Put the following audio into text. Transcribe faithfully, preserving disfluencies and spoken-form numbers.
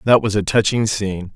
That was a touching scene.